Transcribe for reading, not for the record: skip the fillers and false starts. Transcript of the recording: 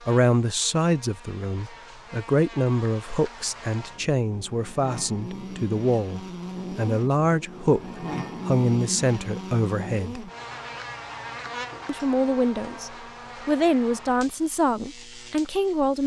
Around the sides of the room, a great number of hooks and chains were fastened to the wall, and a large hook hung in the centre overhead. From all the windows, within was dance and song, and King Waldemar